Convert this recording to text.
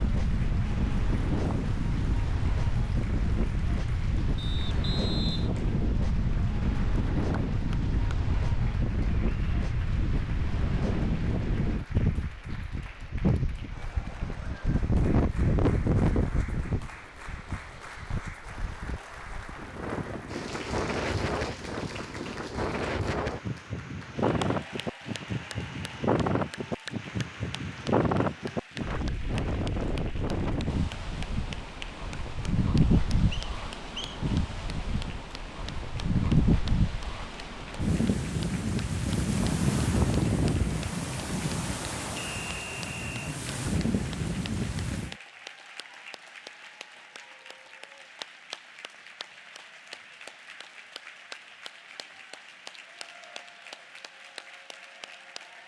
(no speech)